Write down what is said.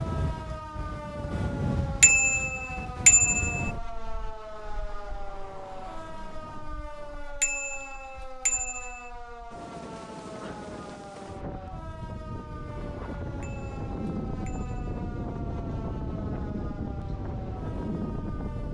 (no speech)